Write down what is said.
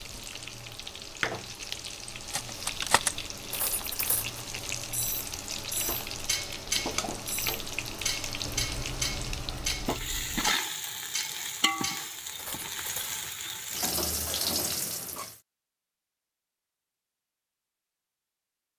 (no speech)